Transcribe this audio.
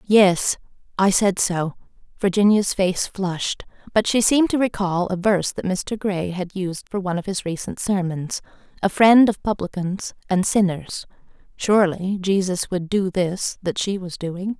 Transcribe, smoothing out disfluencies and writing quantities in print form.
Yes, I said so. Virginia's face flushed, but she seemed to recall a verse that Mr. Gray had used for one of his recent sermons, a friend of publicans and sinners. Surely Jesus would do this that she was doing.